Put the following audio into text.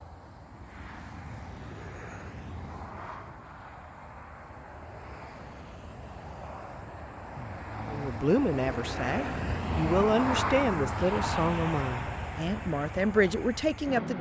Bloomin' haversack, you will understand this little song of mine. Aunt Martha and Bridget were taking up the